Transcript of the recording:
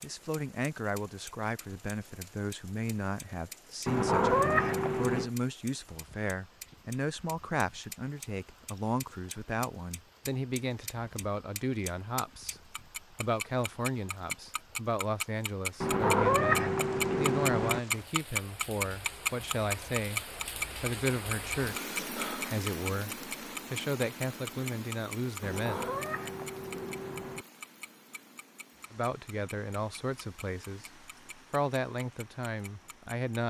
This floating anchor I will describe for the benefit of those who may not have seen such a thing, for it is a most useful affair, and no small craft should undertake a long cruise without one. Then he began to talk about a duty on hops, about Californian hops, about Los Angeles, where he had been. Leonora wanted to keep him for, what shall I say, for the good of her church, as it were, to show that Catholic women do not lose their men. About together in all sorts of places. For all that length of time, I had not